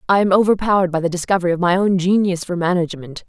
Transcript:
I am overpowered by the discovery of my own genius for management.